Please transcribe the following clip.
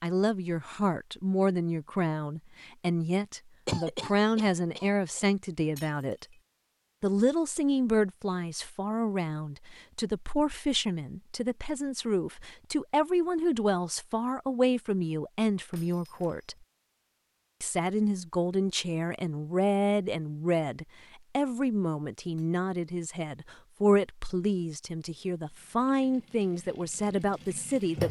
I love your heart more than your crown, and yet the crown has an air of sanctity about it. The little singing bird flies far around, to the poor fisherman, to the peasant's roof, to everyone who dwells far away from you and from your court. He sat in his golden chair and read. Every moment he nodded his head, for it pleased him to hear the fine things that were said about the city that